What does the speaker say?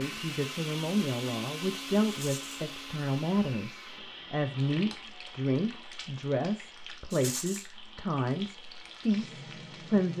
to the ceremonial law which dealt with external matters, as meat, drink, dress, places, times, feasts, cleansing,